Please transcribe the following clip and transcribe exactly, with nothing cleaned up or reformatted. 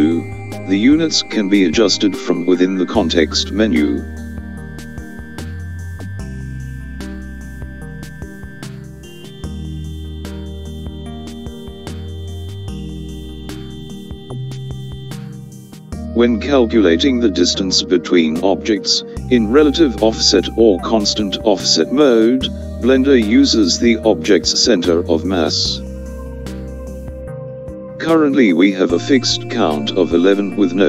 The units can be adjusted from within the context menu. When calculating the distance between objects, in relative offset or constant offset mode, Blender uses the object's center of mass. Currently we have a fixed count of eleven with no